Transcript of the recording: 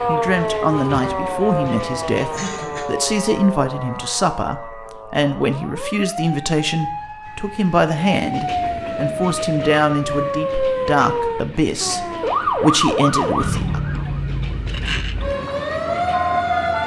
He dreamt on the night before he met his death that Caesar invited him to supper, and when he refused the invitation, took him by the hand and forced him down into a deep, dark abyss, which he entered with